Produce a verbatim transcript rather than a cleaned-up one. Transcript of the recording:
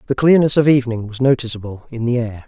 The clearness of evening was noticeable in the air.